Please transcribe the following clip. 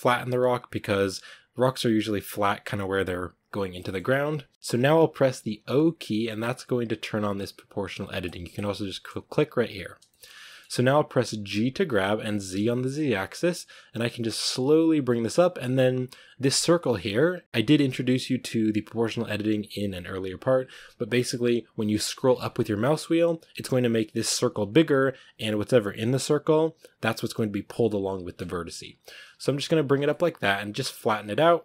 flatten the rock because rocks are usually flat kind of where they're going into the ground. So now I'll press the O key and that's going to turn on this proportional editing. You can also just click right here. So now I'll press G to grab and Z on the Z axis, and I can just slowly bring this up. And then this circle here, I did introduce you to the proportional editing in an earlier part, but basically when you scroll up with your mouse wheel, it's going to make this circle bigger, and whatever in the circle, that's what's going to be pulled along with the vertice. So I'm just going to bring it up like that and just flatten it out.